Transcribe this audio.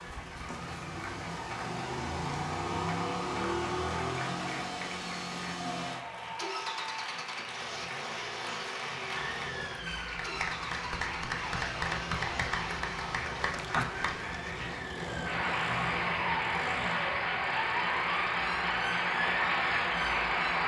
(no speech)